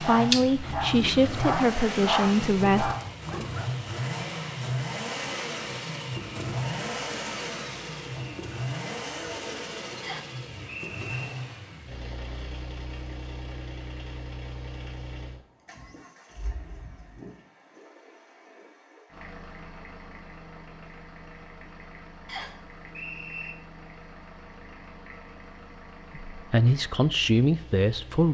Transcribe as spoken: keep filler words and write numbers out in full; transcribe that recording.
Finally, she shifted her position to rest. And he's consuming thirst for